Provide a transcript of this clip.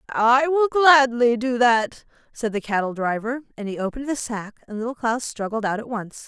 "I will gladly do that," said the cattle driver, and he opened the sack, and Little Klaus struggled out at once.